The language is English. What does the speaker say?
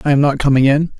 I am not coming in.